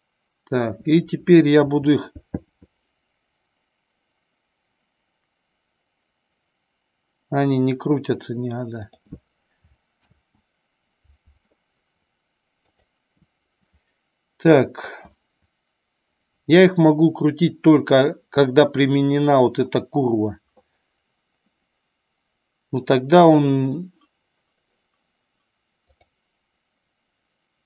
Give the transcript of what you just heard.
Так, и теперь я буду их они не крутятся никогда. Так, я их могу крутить только когда применена вот эта курва. Вот тогда он